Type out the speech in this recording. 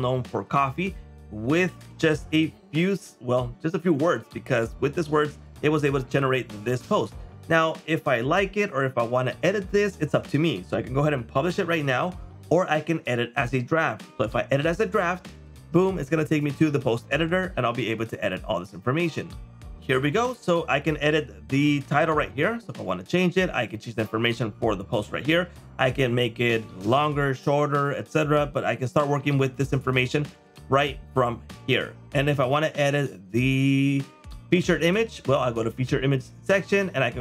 known for coffee with just a few words, because with these words, it was able to generate this post. Now, if I like it or if I want to edit this, it's up to me. So I can go ahead and publish it right now, or I can edit as a draft. So if I edit as a draft, boom, it's going to take me to the post editor and I'll be able to edit all this information. Here we go. So I can edit the title right here. So if I want to change it, I can change the information for the post right here. I can make it longer, shorter, etc. But I can start working with this information right from here. And if I want to edit the featured image, well, I'll go to featured image section and I can